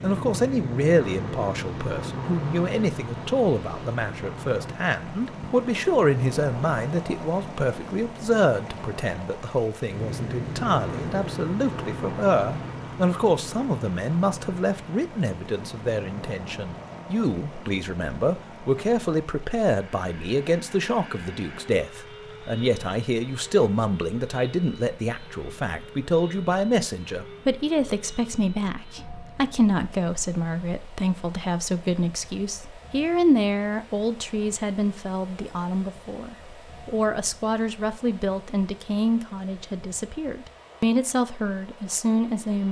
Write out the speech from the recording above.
And of course any really impartial person who knew anything at all about the matter at first hand would be sure in his own mind that it was perfectly absurd to pretend that the whole thing wasn't entirely and absolutely from her. And of course some of the men must have left written evidence of their intention. You, please remember, were carefully prepared by me against the shock of the Duke's death, and yet I hear you still mumbling that I didn't let the actual fact be told you by a messenger. But Edith expects me back. I cannot go, said Margaret, thankful to have so good an excuse. Here and there, old trees had been felled the autumn before, or a squatter's roughly built and decaying cottage had disappeared. It made itself heard as soon as they